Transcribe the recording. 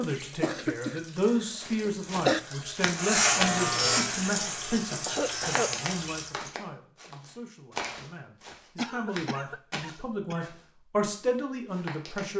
to take care that those spheres of light which stand less under systematic principles, such as the home life of the child and the social life of the man, his family life and his public life, are steadily under the pressure